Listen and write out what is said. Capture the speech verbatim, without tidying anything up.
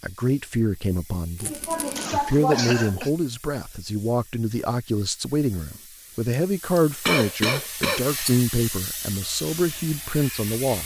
a great fear came upon him, a fear that made him hold his breath as he walked into the oculist's waiting room. With the heavy carved furniture, the dark green paper, and the sober-hued prints on the wall,